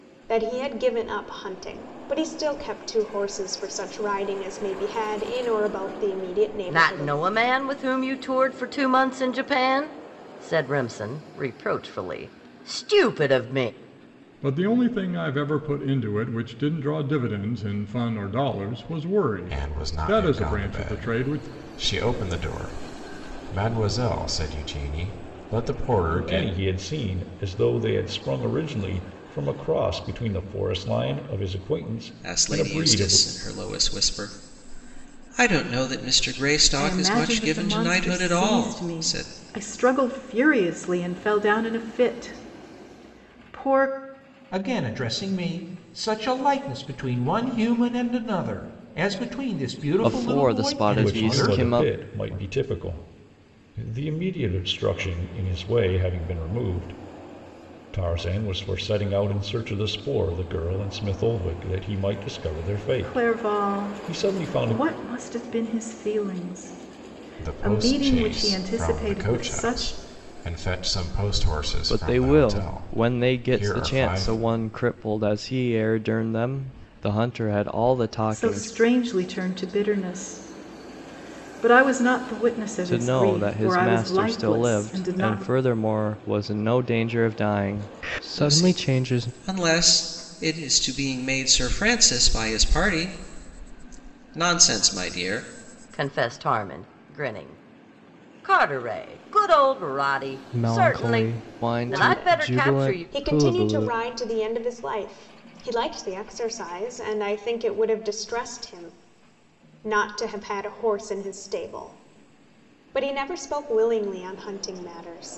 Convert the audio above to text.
that he had given up hunting, but he still kept 2 horses for such riding as may be had in or about the immediate neighborhood. Not know a man with whom you toured for 2 months in Japan? Said Remsen, reproachfully. Stupid of me. But the only thing I've ever put into it which didn't draw dividends in fun or dollars was worry. Anne was not that is a branch of the trade which... She opened the door. Mademoiselle, said Eugenie, let the porter get... Annie he had seen as though they had sprung originally from a cross between the forest lion of his acquaintance asked Lady Eustace in her lowest whisper. I don't know that Mr. Greystock is much given to knighthood at all, said... I struggled furiously and fell down in a fit. Poor... Again addressing me, such a likeness between one human and another, as between this beautiful little boy the spotted geese came up. Might be typical. The immediate obstruction in his way having been removed, Tarzan was for setting out in search of the spoor of the girl and Smith Oldwick that he might discover their fate. Clerval. He suddenly found what must have been his feelings. A meeting which he anticipated with such... and fetch some post horses but from they will hotel. When they gets the chance. So one crippled as he ere during them, the hunter had all the talking so strangely turned to bitterness. But I was not the witness of his know grief, that his master still lived, and furthermore was in no danger of dying. Suddenly changes unless it is to being made Sir Francis by his party. Nonsense, my dear, confessed Harmon, grinning. Carteret, good old Roddy, certainly. Then I'd better capture you. He continued to ride to the end of his life. He liked the exercise, and I think it would have distressed him not to have had a horse in his stable. But he never spoke willingly on hunting matters.